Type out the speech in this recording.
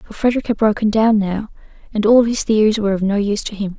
for Frederick had broken down now, and all his theories were of no use to him.